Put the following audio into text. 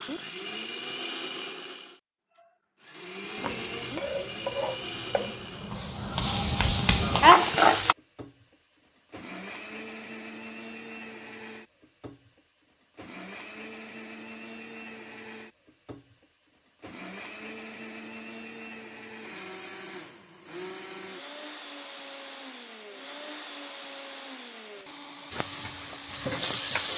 (no speech)